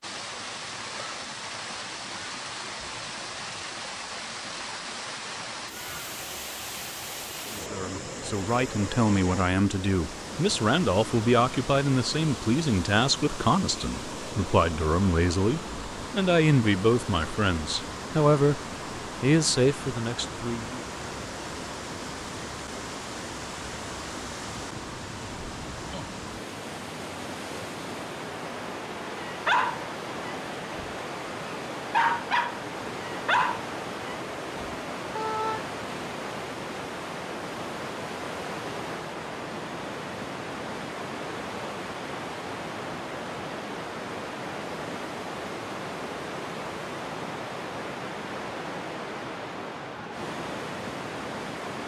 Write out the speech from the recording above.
So write and tell me what I am to do. Miss Randolph will be occupied in the same pleasing task with Coniston, replied Durham lazily, and I envy both my friends. However, he is safe for the next 3 years.